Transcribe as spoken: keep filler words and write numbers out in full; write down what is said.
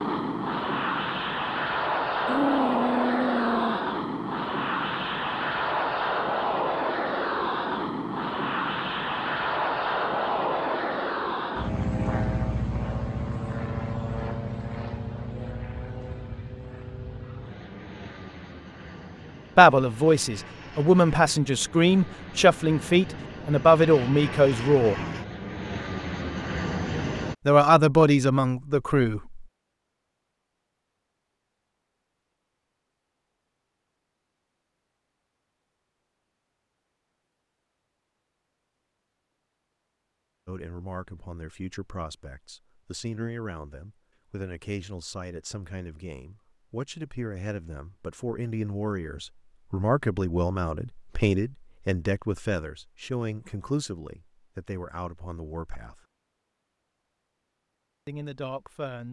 Babble of voices, a woman passenger's scream, shuffling feet, and above it all Miko's roar. There are other bodies among the crew. And remark upon their future prospects, the scenery around them, with an occasional sight at some kind of game. What should appear ahead of them but four Indian warriors, remarkably well-mounted, painted, and decked with feathers, showing conclusively that they were out upon the warpath. In the dark fern,